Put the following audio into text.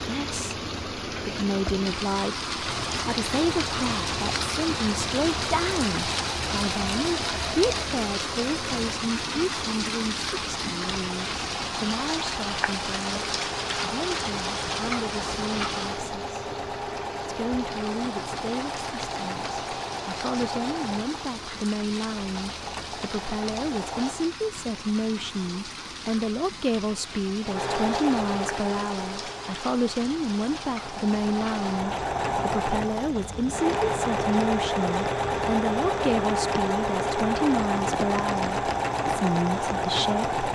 Yes, the Canadian replied, but as they prepared that sinking straight down, by then he had fared 4,860 leagues, so now starting from eventually under the sea galaxies. It's going to relieve its daily existence. I followed him and went back to the main lounge. The propeller was instantly set in motion, and the log gave off speed as 20 miles per hour. I followed him and went back to the main lounge. The propeller was instantly set in motion, and the log gave off speed as 20 miles per hour. It's the needs of the ship.